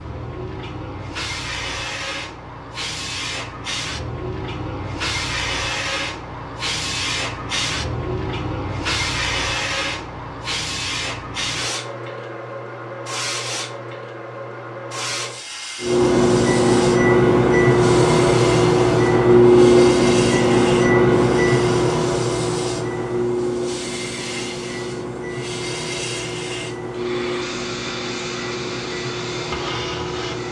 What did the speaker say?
(no speech)